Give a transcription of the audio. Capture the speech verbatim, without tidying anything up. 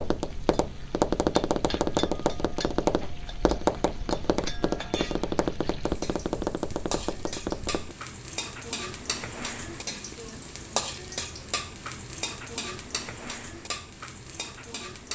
(no speech)